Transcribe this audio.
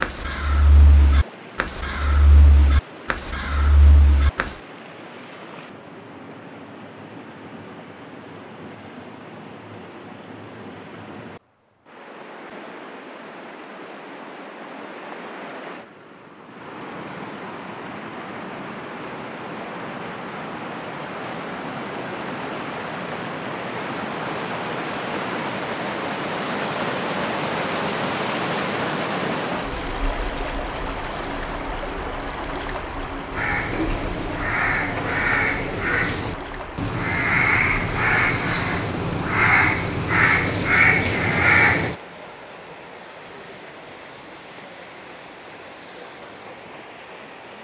(no speech)